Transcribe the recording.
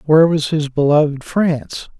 Where was his beloved France?